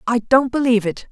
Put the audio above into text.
I don't believe it.